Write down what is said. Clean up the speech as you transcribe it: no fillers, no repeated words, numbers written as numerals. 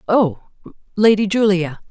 Oh, Lady Julia.